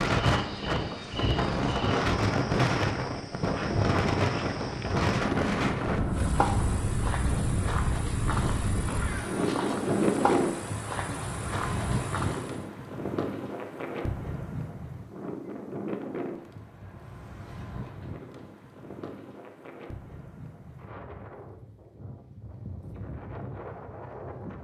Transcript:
(no speech)